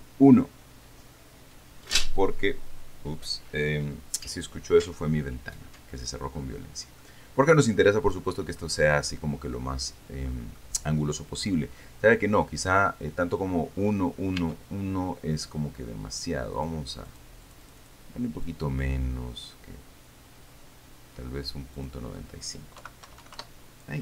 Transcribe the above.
1. Porque, si escuchó eso fue mi ventana, que se cerró con violencia. Porque nos interesa, por supuesto, que esto sea así como que lo más anguloso posible. Sabe que no, quizá tanto como 1, 1, 1 es como que demasiado. Vamos a poner un poquito menos, que tal vez un punto 95. Ahí.